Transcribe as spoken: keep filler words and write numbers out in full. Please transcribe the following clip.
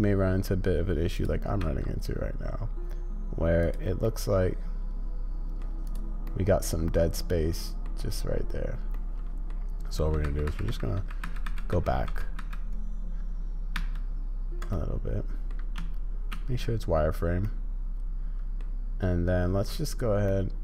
may run into a bit of an issue like I'm running into right now, where it looks like we got some dead space just right there. So all we're gonna do is we're just gonna go back a little bit, make sure it's wireframe, and then let's just go ahead